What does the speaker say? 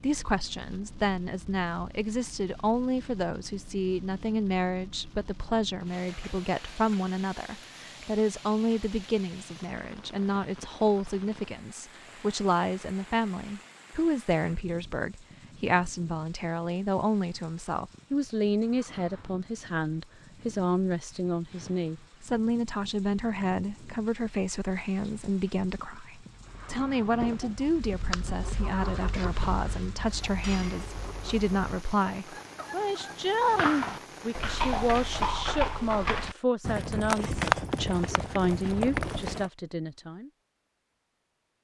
These questions, then as now, existed only for those who see nothing in marriage but the pleasure married people get from one another, that is only the beginnings of marriage, and not its whole significance, which lies in the family. "Who is there in Petersburg?" he asked involuntarily, though only to himself. He was leaning his head upon his hand, his arm resting on his knee. Suddenly Natasha bent her head, covered her face with her hands, and began to cry. "Tell me what I am to do, dear princess," he added after a pause, and touched her hand as she did not reply. "Where's John?" Weak as she was, she shook Margaret to force out an answer. "Chance of finding you just after dinner time."